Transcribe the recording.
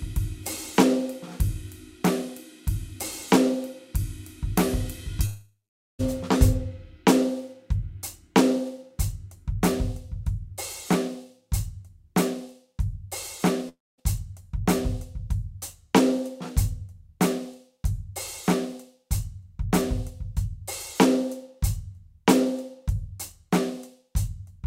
(no speech)